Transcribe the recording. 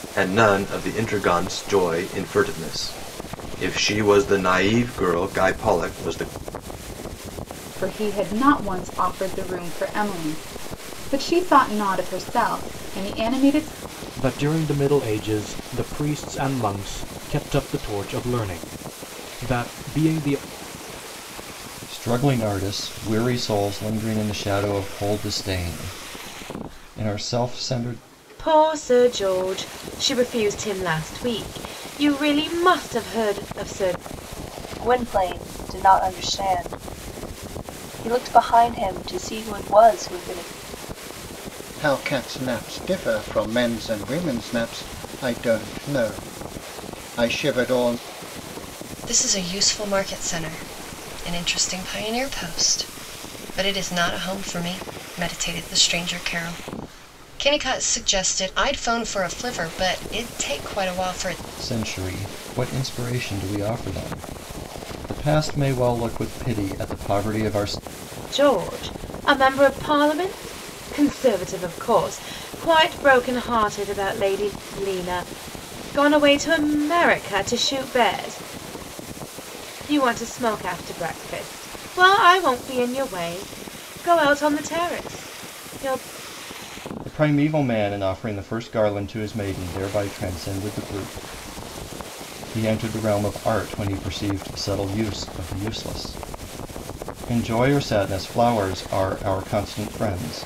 and none of the intrigante's joy in furtiveness. If she was the naive girl, Guy Pollock was the... For he had not once offered the room for Emily, but she thought not of herself, and the animated... But during the Middle Ages, the priests and monks kept up the torch of learning, that being the... Struggling artists, weary souls lingering in the shadow of cold disdain. In our self-centered... Poor Sir George. She refused him last week. You really must have heard of Sir... Gwynplaine did not understand. He looked behind him to see who it was who had been... How cats' naps differ from men's and women's naps, I don't know. I shivered all... This is a useful market center, an interesting pioneer post, but it is not a home for me, meditated the stranger Carol. Kennicott suggested I'd phone for a flivver, but it'd take quite a while for it. Century, what inspiration do we offer them? The past may well look with pity at the poverty of our... George, a member of Parliament? Conservative, of course, quite broken-hearted about Lady Lena. Gone away to America to shoot bears. You want to smoke after breakfast? Well, I won't be in your way. Go out on the terrace. You'll... The primeval man, in offering the first garland to his maiden, thereby transcended the brute. He entered the realm of art when he perceived the subtle use of the useless. In joy or sadness, flowers are our constant friends.